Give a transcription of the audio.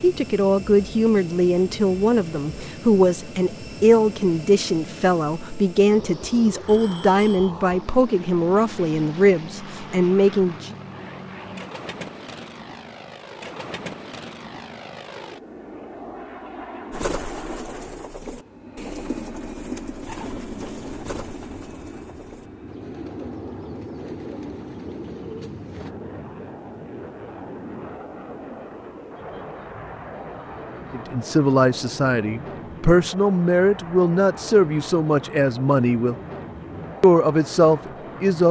He took it all good-humoredly until one of them, who was an ill-conditioned fellow, began to tease old Diamond by poking him roughly in the ribs and making in civilized society. Personal merit will not serve you so much as money will. Of itself is